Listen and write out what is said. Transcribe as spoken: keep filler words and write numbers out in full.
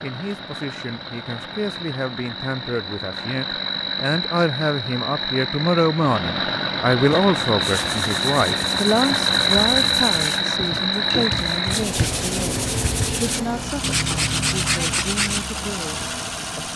In his position he can scarcely have been tampered with as yet, and I'll have him up here tomorrow morning. I will also question his wife. The last dry cloud Susan was floating on the water below. He could not suffer him to see her dreaming to glory.